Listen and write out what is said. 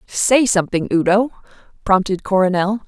Say something, Udo, prompted Coronel.